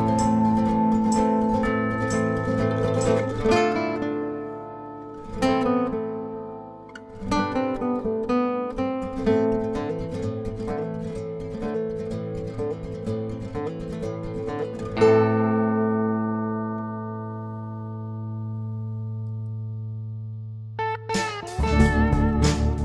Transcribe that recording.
(no speech)